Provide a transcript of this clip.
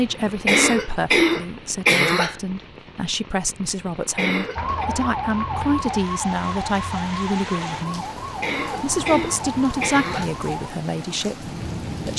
manage everything so perfectly," said Lady Lufton, as she pressed Mrs. Roberts' hand, "that I am quite at ease now that I find you will agree with me." Mrs. Roberts did not exactly agree with her ladyship, but